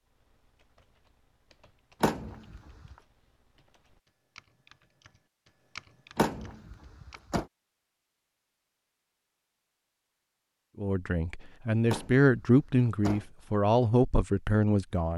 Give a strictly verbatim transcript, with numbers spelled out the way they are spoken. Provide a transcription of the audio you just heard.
Or drink, and their spirit drooped in grief, for all hope of return was gone.